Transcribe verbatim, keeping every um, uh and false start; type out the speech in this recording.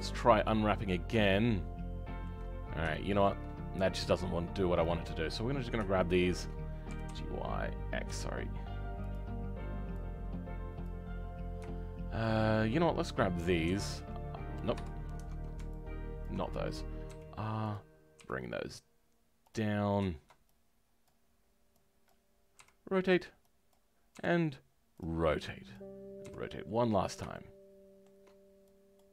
Let's try unwrapping again. Alright, you know what? That just doesn't want to do what I want it to do. So we're just going to grab these. G Y X, sorry. Uh, you know what? Let's grab these. Nope. Not those. Uh, bring those down. Rotate. And rotate. Rotate one last time.